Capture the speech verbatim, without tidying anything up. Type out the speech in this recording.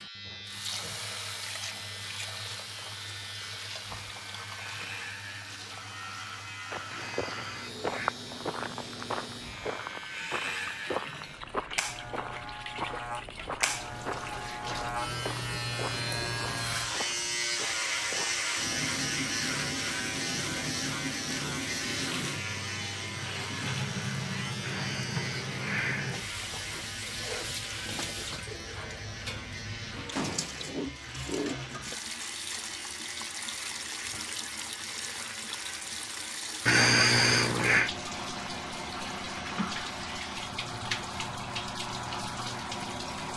(no speech)